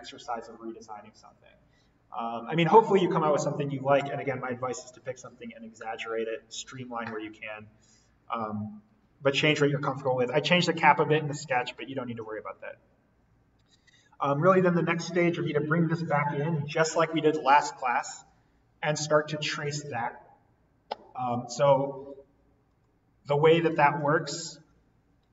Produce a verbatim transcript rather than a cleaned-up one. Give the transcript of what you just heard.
exercise of redesigning something. Um, I mean, hopefully you come out with something you like, and again, my advice is to pick something and exaggerate it, streamline where you can, um, but change what you're comfortable with. I changed the cap a bit in the sketch, but you don't need to worry about that. Um, really, then the next stage would be to bring this back in, just like we did last class, and start to trace that. Um, so the way that that works